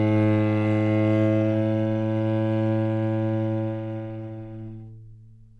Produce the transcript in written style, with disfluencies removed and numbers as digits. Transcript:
(no speech)